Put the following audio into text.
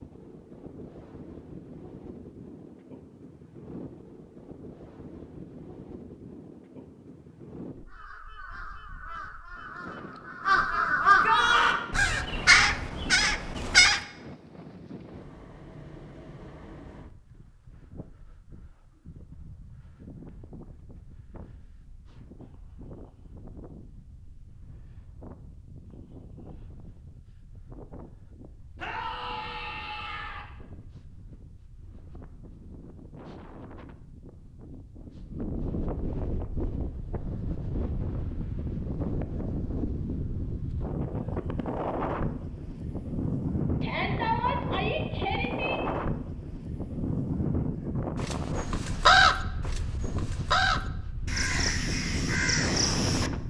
(no speech)